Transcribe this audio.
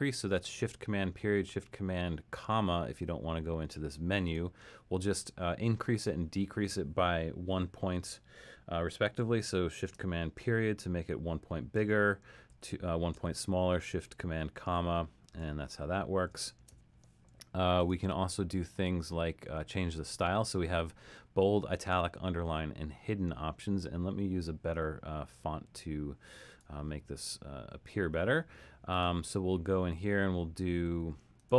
increase. So that's Shift Command period, Shift Command comma. If you don't want to go into this menu, we'll just increase it and decrease it by 1 point respectively. So Shift Command period to make it 1 point bigger, 1 point smaller, Shift Command comma, and that's how that works. We can also do things like change the style. So we have bold, italic, underline, and hidden options. And let me use a better font to make this appear better. So we'll go in here and we'll do